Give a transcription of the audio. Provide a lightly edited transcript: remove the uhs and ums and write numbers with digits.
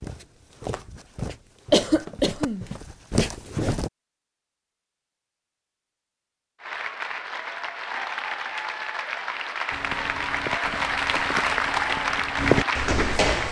(no speech)